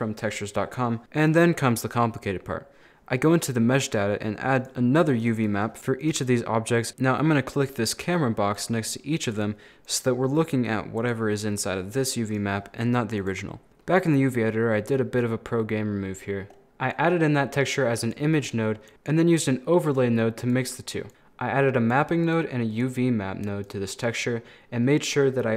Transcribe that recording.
from textures.com, and then comes the complicated part. I go into the mesh data and add another UV map for each of these objects. Now I'm going to click this camera box next to each of them so that we're looking at whatever is inside of this UV map and not the original. Back in the UV editor, I did a bit of a pro gamer move here. I added in that texture as an image node and then used an overlay node to mix the two. I added a mapping node and a UV map node to this texture and made sure that I